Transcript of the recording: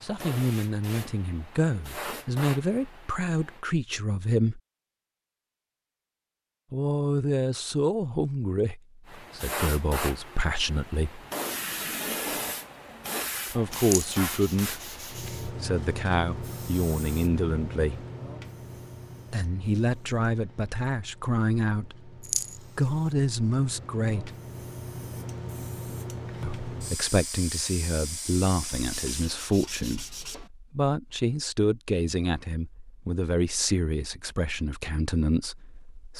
Suffering him and letting him go has made a very proud creature of him. "Oh, they're so hungry," said Gobobbles passionately. "Of course you couldn't," said the cow, yawning indolently. Then he let drive at Batash, crying out, "God is most great," expecting to see her laughing at his misfortune. But she stood gazing at him with a very serious expression of countenance,